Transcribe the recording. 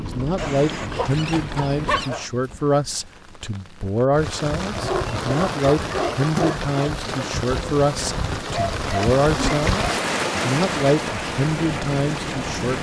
Is not light 100 times too short for us to bore ourselves? Is not light 100 times too short for us to bore ourselves? Is not light 100 times too short